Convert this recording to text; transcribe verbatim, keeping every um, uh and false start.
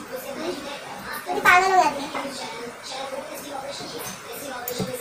(no speech)